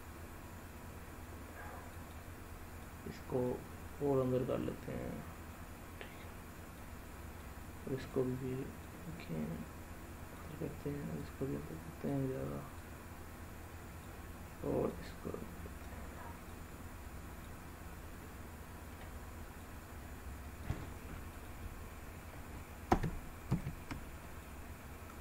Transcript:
इसको और अंदर कर लेते हैं और इसको भी करते हैं, इसको भी अंदर करते हैं ज़्यादा और इसको